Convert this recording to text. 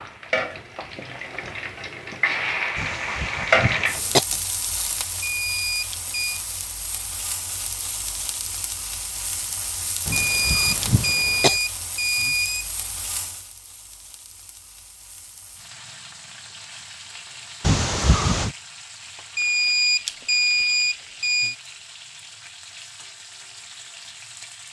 (no speech)